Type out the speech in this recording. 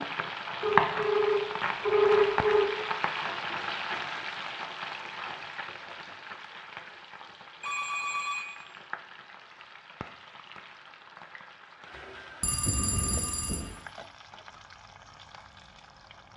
(no speech)